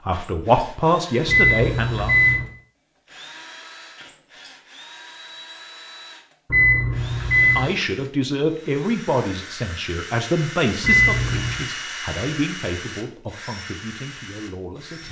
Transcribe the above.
After what passed yesterday and last. I should have deserved everybody's censure as the basest of creatures had I been capable of contributing to your lawless attempt.